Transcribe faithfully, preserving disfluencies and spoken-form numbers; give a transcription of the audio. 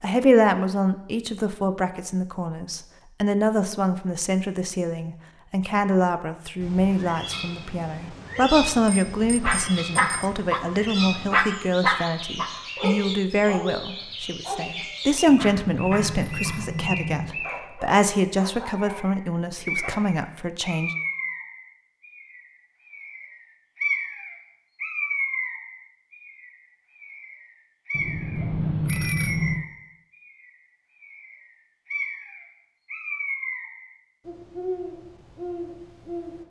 A heavy lamp was on each of the four brackets in the corners, and another swung from the centre of the ceiling, and candelabra threw many lights from the piano. Rub off some of your gloomy pessimism and cultivate a little more healthy girlish vanity, and you will do very well, she would say. This young gentleman always spent Christmas at Kattegat, but as he had just recovered from an illness, he was coming up for a change. Mm-hmm.